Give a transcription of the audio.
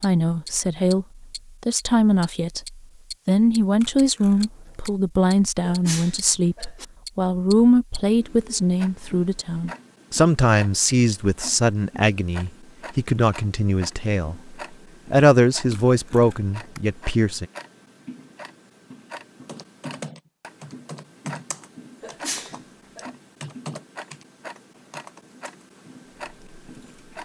"I know," said Hale. "There's time enough yet." Then he went to his room, pulled the blinds down and went to sleep, while rumour played with his name through the town. Sometimes, seized with sudden agony, he could not continue his tale. At others, his voice broken, yet piercing.